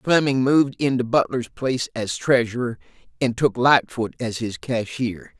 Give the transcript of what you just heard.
Fleming moved into Butler's place as treasurer and took Lightfoot as his cashier.